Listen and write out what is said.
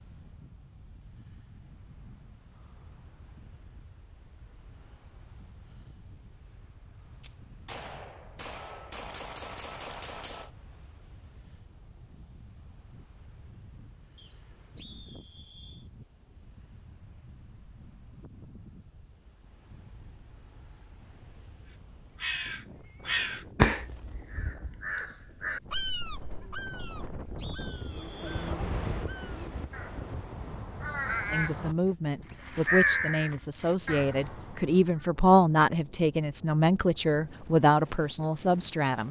That the movement with which the name is associated could even for Paul not have taken its nomenclature without a personal substratum.